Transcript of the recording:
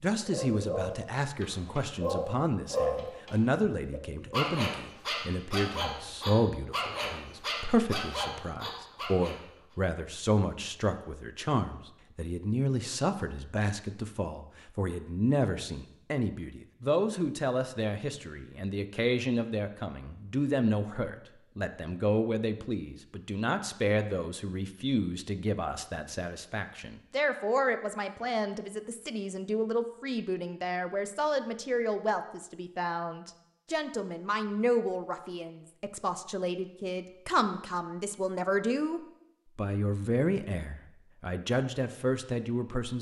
Just as he was about to ask her some questions upon this head, another lady came to open the key and appeared to him so beautiful that he was perfectly surprised, or rather so much struck with her charms, that he had nearly suffered his basket to fall, for he had never seen any beauty. Those who tell us their history and the occasion of their coming do them no hurt. Let them go where they please, but do not spare those who refuse to give us that satisfaction. Therefore, it was my plan to visit the cities and do a little freebooting there, where solid material wealth is to be found. Gentlemen, my noble ruffians, expostulated Kidd. Come, this will never do. By your very air, I judged at first that you were persons